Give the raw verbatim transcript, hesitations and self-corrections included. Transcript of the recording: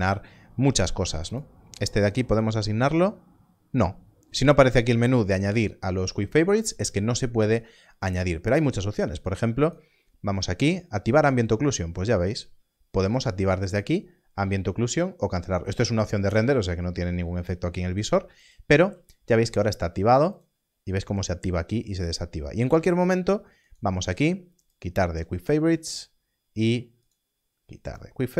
muchas cosas, ¿no? Este de aquí, ¿podemos asignarlo? No. Si no aparece aquí el menú de añadir a los Quick Favorites, es que no se puede añadir. Pero hay muchas opciones. Por ejemplo, vamos aquí, activar Ambient Occlusion. Pues ya veis, podemos activar desde aquí Ambient Occlusion o cancelar. Esto es una opción de render, o sea que no tiene ningún efecto aquí en el visor. Pero ya veis que ahora está activado y veis cómo se activa aquí y se desactiva. Y en cualquier momento, vamos aquí, quitar de Quick Favorites y quitar de Quick Favorites.